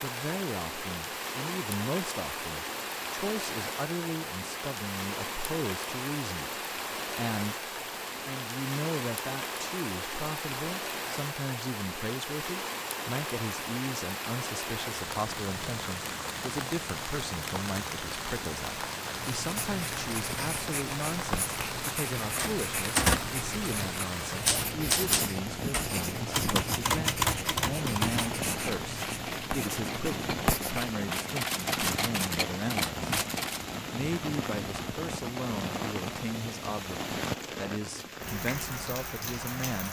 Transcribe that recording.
But very often, and even most often, choice is utterly and stubbornly opposed to reason. And you know that too is profitable, sometimes even praiseworthy. Mike at his ease and unsuspicious of hostile intention was a different person from Mike with his prickles out. We sometimes choose absolute nonsense because in our foolishness we see in that nonsense the existing means to obtain a supposed advantage. Only man can curse. It is his privilege, the primary distinction between him and other animals. Maybe by his curse alone he will attain his object, that is, convince himself that he is a man